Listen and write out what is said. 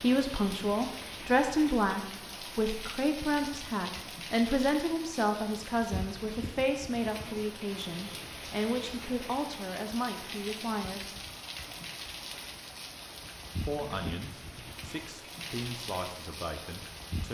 He was punctual, dressed in black, with crape round his hat, and presented himself at his cousin's with a face made up for the occasion, and which he could alter as might be required. 4 onions, 6 thin slices of bacon,